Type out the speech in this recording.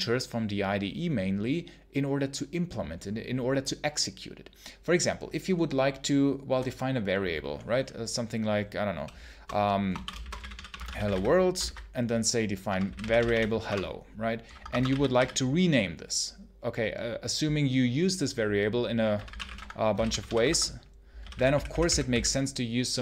from the IDE mainly in order to implement it, in order to execute it. For example, if you would like to, well, define a variable, right? Something like, I don't know, hello world, and then say define variable hello, right? And you would like to rename this. Okay, assuming you use this variable in a bunch of ways, then of course it makes sense to use some